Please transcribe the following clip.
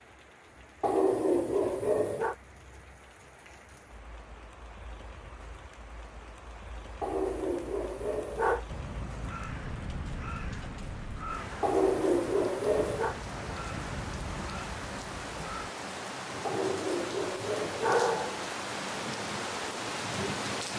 (no speech)